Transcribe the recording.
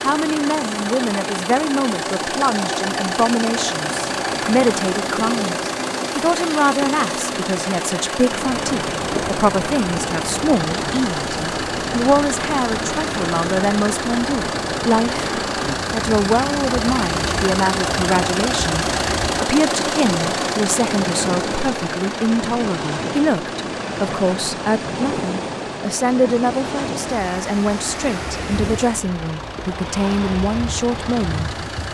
How many men and women at this very moment were plunged in abominations, meditated crimes. He thought him rather an ass because he had such big front teeth. The proper thing is to have small, even teeth, and wore his hair a trifle longer than most men do. Life, that to a well-ordered mind should be a matter of congratulation, appeared to him, for a second or so, perfectly intolerable. He looked, of course, at nothing, ascended another flight of stairs, and went straight into the dressing room, who contained in one short moment